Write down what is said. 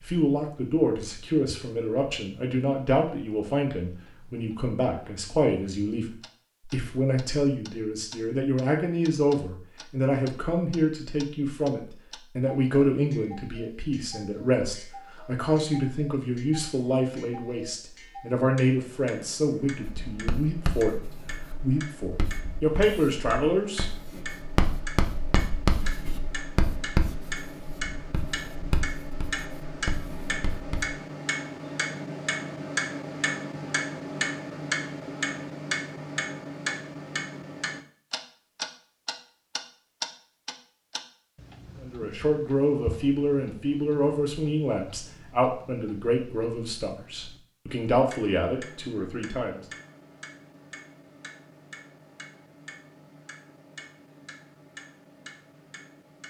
If you will lock the door to secure us from interruption, I do not doubt that you will find him, when you come back, as quiet as you leave. If when I tell you, dearest dear, that your agony is over, and that I have come here to take you from it, and that we go to England to be at peace and at rest, I cause you to think of your useful life laid waste, and of our native France so wicked to you. Weep for it. Weep for it. Your papers, travelers. Under a short grove of feebler and feebler over-swinging lamps, out under the great grove of stars, looking doubtfully at it 2 or 3 times.